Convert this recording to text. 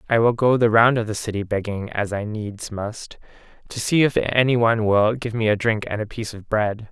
I will go the round of the city begging, as I needs must, to see if anyone will give me a drink and a piece of bread.